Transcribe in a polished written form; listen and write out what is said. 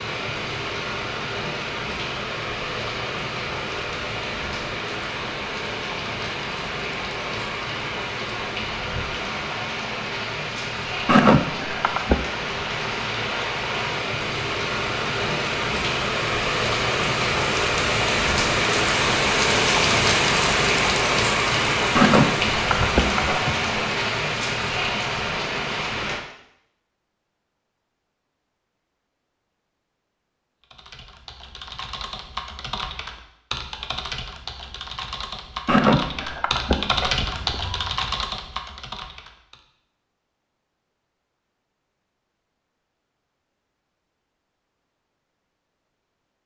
(no speech)